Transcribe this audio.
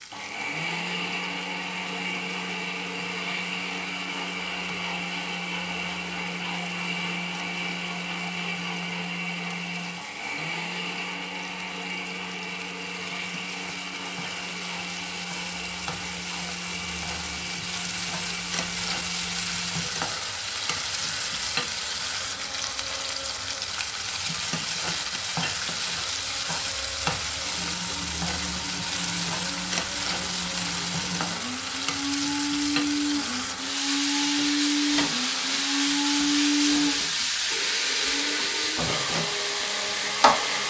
(no speech)